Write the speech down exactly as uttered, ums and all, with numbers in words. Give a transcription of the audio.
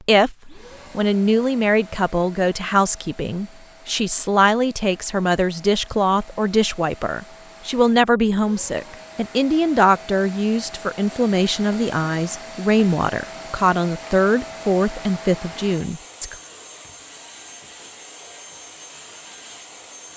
If, when a newly married couple go to housekeeping, she slyly takes her mother's dishcloth or dish wiper, she will never be homesick. An Indian doctor used for inflammation of the eyes rainwater caught on the third, fourth, and fifth of June.